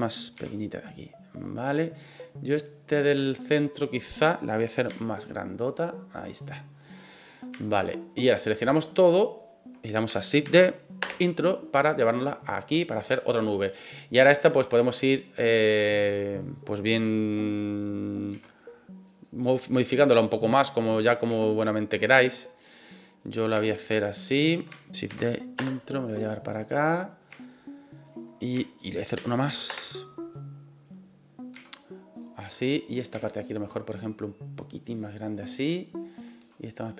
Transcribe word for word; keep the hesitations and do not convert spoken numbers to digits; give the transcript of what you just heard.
más pequeñita de aquí. Vale. Yo este del centro quizá la voy a hacer más grandota. Ahí está. Vale. Y ahora seleccionamos todo. Y damos a Shift D, Intro, para llevárnosla aquí, para hacer otra nube. Y ahora esta pues podemos ir, eh, pues bien, modificándola un poco más, como ya como buenamente queráis. Yo la voy a hacer así. Shift D, Intro, me lo voy a llevar para acá. Y, y le voy a hacer una más. Así. Y esta parte de aquí a lo mejor, por ejemplo, un poquitín más grande así. Y esta más